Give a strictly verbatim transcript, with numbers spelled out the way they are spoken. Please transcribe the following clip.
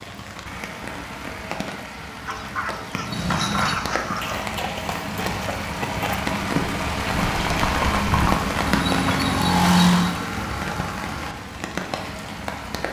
(no speech)